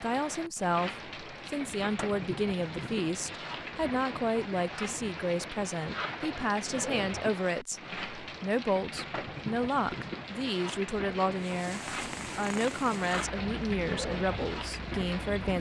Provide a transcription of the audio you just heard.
Giles himself, since the untoward beginning of the feast, had not quite liked to see Gray's present. He passed his hand over it. No bolt, no lock. These, retorted Laudonnière, are no comrades of mutineers and rebels, keen for advancement.